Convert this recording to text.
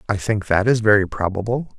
I think that is very probable.